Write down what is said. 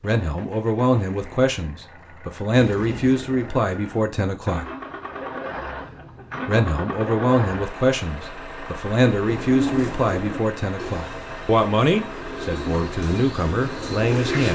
Rehnhelm overwhelmed him with questions, but Falander refused to reply before 10 o'clock. Want money? Said Borg to the newcomer, laying his hand